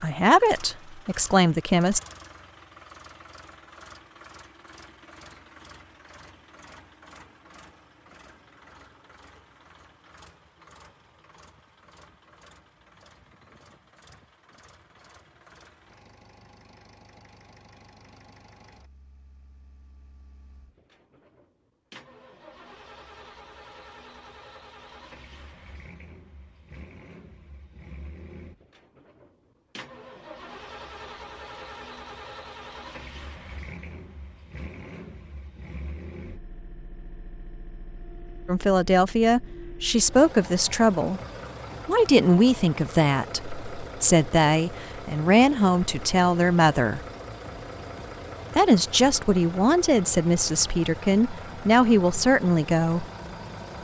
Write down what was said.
"I have it!" exclaimed the chemist. From Philadelphia, she spoke of this trouble. "Why didn't we think of that?" said they, and ran home to tell their mother. "That is just what he wanted," said Mrs. Peterkin. "Now he will certainly go."